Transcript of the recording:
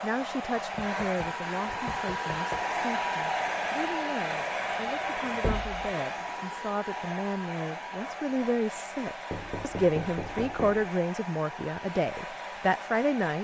Now she touched my hair with a lofty playfulness that soothed me. Moving away, I looked upon the rumpled bed, and saw that the man was really very sick. I was giving him 3/4 grains of morphia a day. That Friday night